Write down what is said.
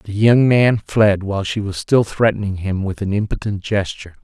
The young man fled while she was still threatening him with an impotent gesture.